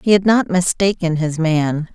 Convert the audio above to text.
He had not mistaken his man.